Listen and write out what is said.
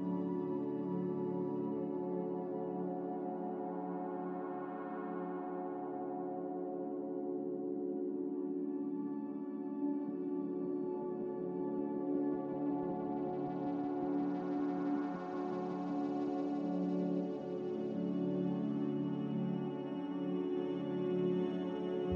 (no speech)